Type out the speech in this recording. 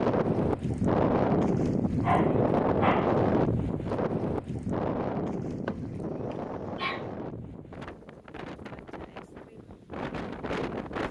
(no speech)